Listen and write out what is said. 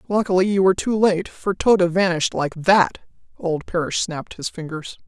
Luckily you were too late, for Tota vanished like that. Old Parrish snapped his fingers.